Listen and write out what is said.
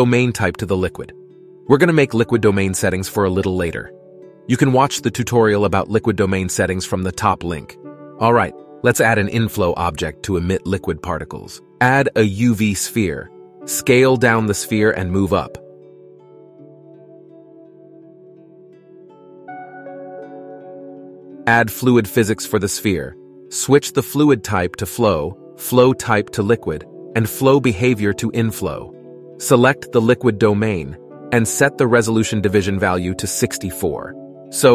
domain type to the liquid. We're going to make liquid domain settings for a little later. You can watch the tutorial about liquid domain settings from the top link. All right, let's add an inflow object to emit liquid particles. Add a UV sphere. Scale down the sphere and move up. Add fluid physics for the sphere. Switch the fluid type to flow, flow type to liquid, and flow behavior to inflow. Select the liquid domain and set the resolution division value to 64.